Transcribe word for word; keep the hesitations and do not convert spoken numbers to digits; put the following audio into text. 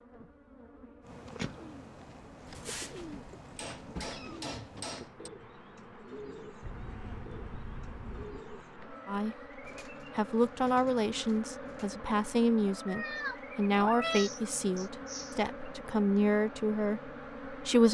I have looked on our relations as a passing amusement, and now our fate is sealed. Step to come nearer to her. She was